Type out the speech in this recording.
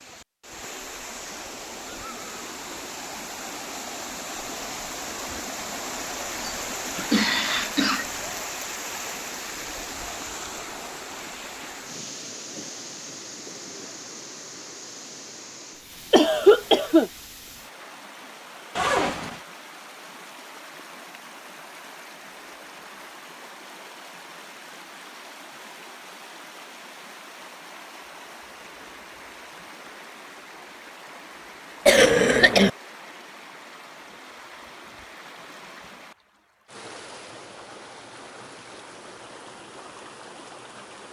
(no speech)